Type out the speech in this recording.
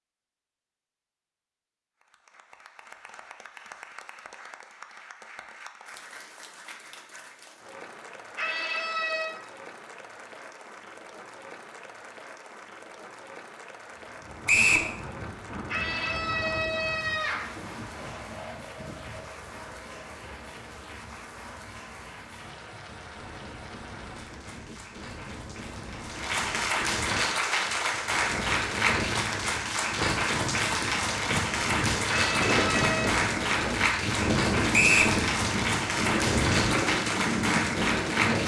(no speech)